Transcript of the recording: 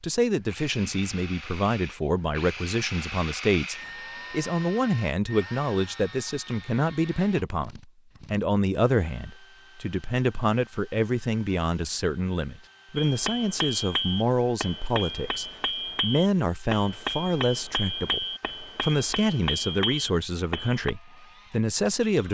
To say that deficiencies may be provided for by requisitions upon the states is on the one hand to acknowledge that this system cannot be depended upon, and on the other hand to depend upon it for everything beyond a certain limit. But in the sciences of morals and politics, men are found far less tractable. From the scantiness of the resources of the country, the necessity of